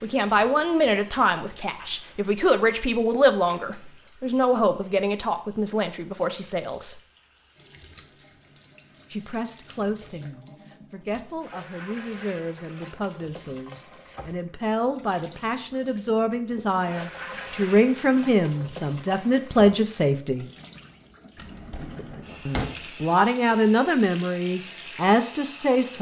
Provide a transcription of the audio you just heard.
We can't buy 1 minute at a time with cash. If we could, rich people would live longer. There's no hope of getting a talk with Miss Lantry before she sails. She pressed close to him, forgetful of her new reserves and repugnances, and impelled by the passionate, absorbing desire to wring from him some definite pledge of safety. Blotting out another memory as distasteful